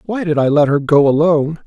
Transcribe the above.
Why did I let her go alone?